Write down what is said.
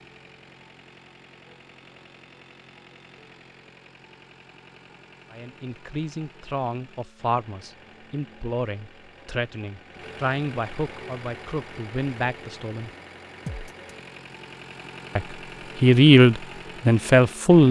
By an increasing throng of farmers, imploring, threatening, trying by hook or by crook to win back the stolen. He reeled, then fell full